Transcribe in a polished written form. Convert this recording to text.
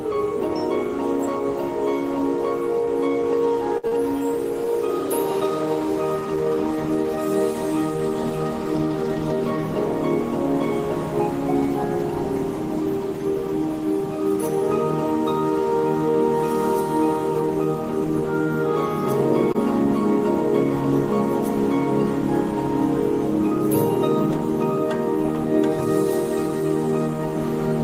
(no speech)